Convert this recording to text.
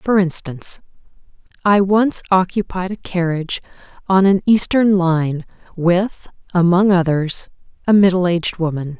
For instance, I once occupied a carriage on an Eastern line with, among others, a middle-aged woman.